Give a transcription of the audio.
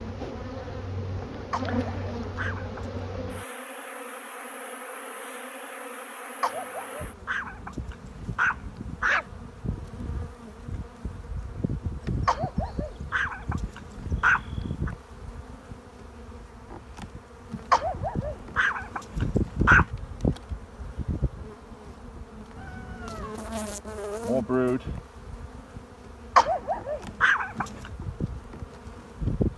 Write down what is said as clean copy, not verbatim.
More brood.